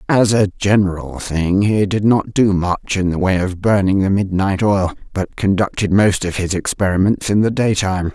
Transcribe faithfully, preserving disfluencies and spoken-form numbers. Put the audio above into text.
As a general thing, he did not do much in the way of burning the midnight oil, but conducted most of his experiments in the daytime.